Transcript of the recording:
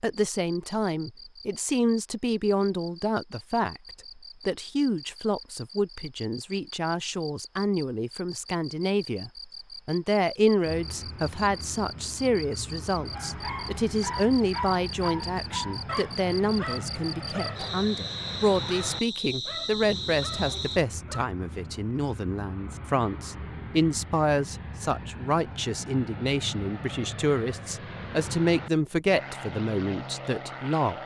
At the same time, it seems to be beyond all doubt the fact that huge flocks of wood pigeons reach our shores annually from Scandinavia, and their inroads have had such serious results that it is only by joint action that their numbers can be kept under. Broadly speaking, the redbreast has the best time of it in northern lands. France inspires such righteous indignation in British tourists as to make them forget for the moment that larks